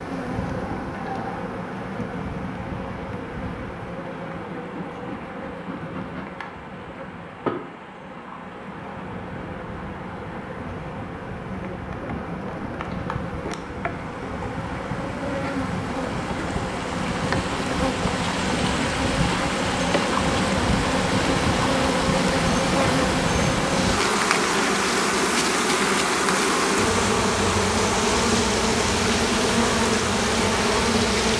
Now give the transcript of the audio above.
(no speech)